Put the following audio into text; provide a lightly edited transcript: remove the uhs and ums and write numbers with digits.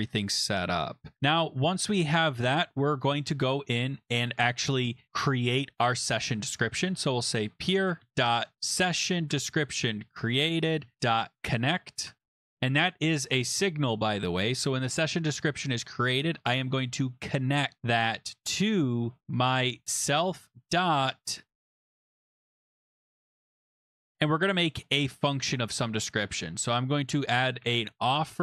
everything's set up. Now, once we have that, we're going to go in and actually create our session description. So we'll say peer.session description created.connect. And that is a signal, by the way. So when the session description is created, I am going to connect that to my self dot. And we're going to make a function of some description. So I'm going to add an offer